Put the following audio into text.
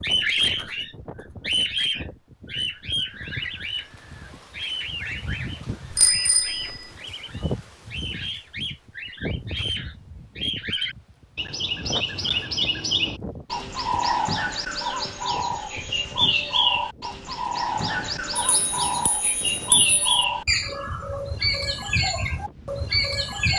(no speech)